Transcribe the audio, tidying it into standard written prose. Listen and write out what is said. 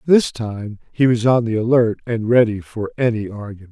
This time he was on the alert and ready for any argument.